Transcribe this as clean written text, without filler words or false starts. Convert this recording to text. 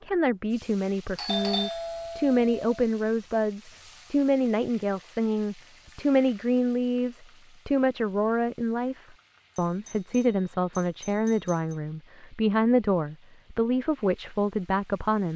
Can there be too many perfumes, too many open rosebuds, too many nightingales singing, too many green leaves, too much aurora in life? Bon had seated himself on a chair in the drawing room, behind the door, the leaf of which folded back upon him